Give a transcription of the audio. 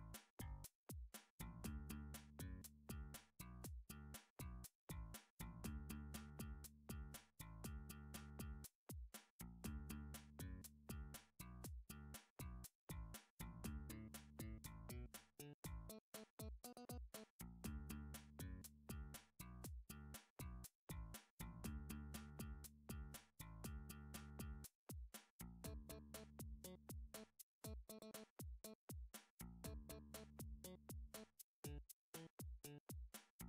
(no speech)